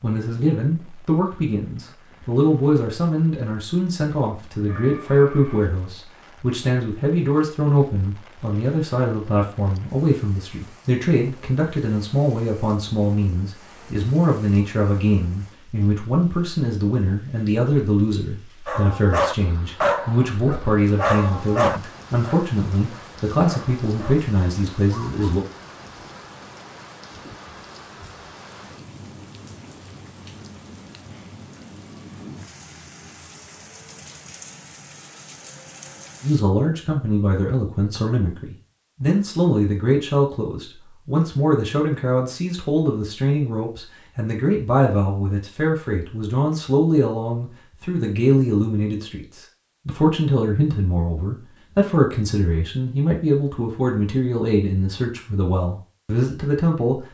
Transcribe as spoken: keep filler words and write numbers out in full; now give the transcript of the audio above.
When this is given, the work begins. The little boys are summoned and are soon sent off to the great fireproof warehouse, which stands with heavy doors thrown open on the other side of the platform, away from the street. Their trade, conducted in a small way upon small means, is more of the nature of a game, in which one person is the winner and the other the loser, than a fair exchange, in which both parties obtain what they want. Unfortunately, the class of people who patronize these places is low. Use a large company by their eloquence or mimicry. Then slowly the great shell closed. Once more the shouting crowd seized hold of the straining ropes, and the great bivalve with its fair freight was drawn slowly along through the gaily illuminated streets. The fortune-teller hinted, moreover, that for a consideration he might be able to afford material aid in the search for the well. A visit to the temple